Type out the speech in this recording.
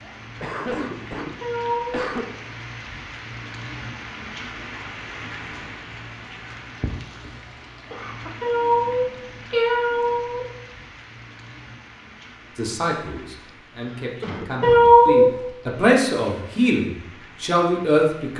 Disciples and kept company. The place of healing shall the earth become